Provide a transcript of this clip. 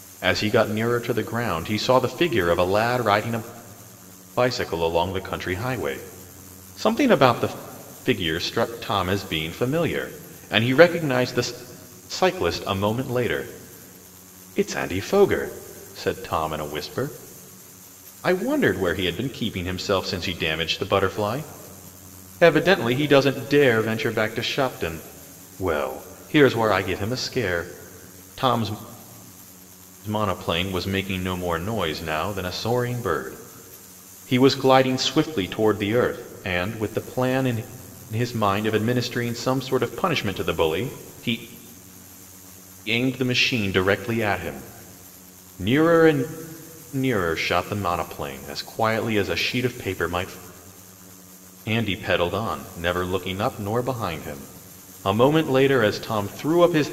As he got nearer to the ground, he saw the figure of a lad riding a bicycle along the country highway. Something about the figure struck Tom as being familiar, and he recognized the cyclist a moment later. "It's Andy Foger," said Tom in a whisper. "I wondered where he had been keeping himself since he damaged the butterfly. Evidently he doesn't dare venture back to Shopton. Well, here's where I give him a scare." Tom's monoplane was making no more noise now than a soaring bird. He was gliding swiftly toward the earth, and, with the plan in his mind of administering some sort of punishment to the bully, he aimed the machine directly at him. Nearer and nearer shot the monoplane, as quietly as a sheet of paper might. Andy pedaled on, never looking up nor behind him. A moment later, as Tom threw up his